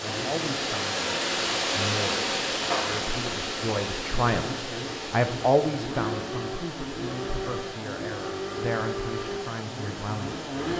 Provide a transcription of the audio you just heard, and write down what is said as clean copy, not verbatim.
All these signs and more are repeatedly joy with triumph. I have always found some proof of human perversity or error there on punished crimes near dwellings.